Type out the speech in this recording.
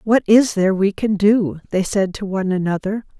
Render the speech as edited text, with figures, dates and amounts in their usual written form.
"What is there we can do?" they said to one another.